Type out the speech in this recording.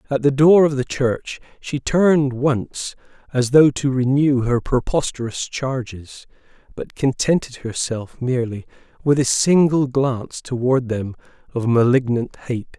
At the door of the church she turned once, as though to renew her preposterous charges, but contented herself merely with a single glance toward them of malignant hate